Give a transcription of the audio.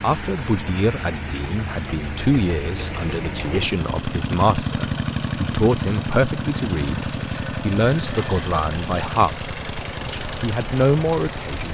After Buddir ad-Din had been 2 years under the tuition of his master, who taught him perfectly to read, he learned the Quran by heart. He had no more occasion